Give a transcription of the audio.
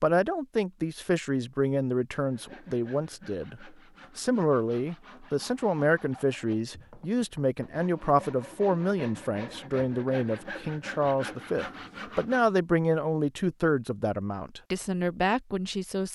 but I don't think these fisheries bring in the returns they once did. Similarly, the Central American fisheries used to make an annual profit of 4 million francs during the reign of King Charles V, but now they bring in only 2/3 of that amount. To send her back when she's so